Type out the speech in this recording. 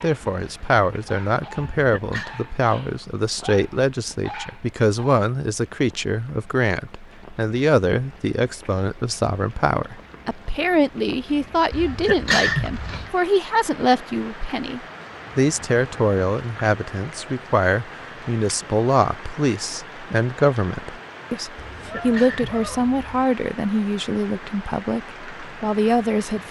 Therefore, its powers are not comparable to the powers of the state legislature, because one is a creature of grant, and the other the exponent of sovereign power. Apparently, he thought you didn't like him, for he hasn't left you a penny. These territorial inhabitants require municipal law, police, and government. He looked at her somewhat harder than he usually looked in public, while the others had